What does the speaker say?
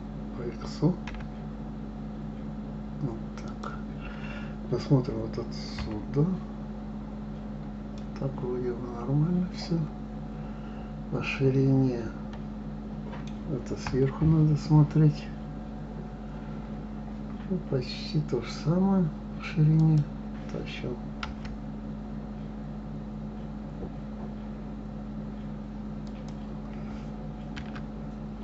поехал. Вот так. Посмотрим вот отсюда. Так вроде нормально все. По ширине. Это сверху надо смотреть. Ну, почти то же самое по ширине. Тащу.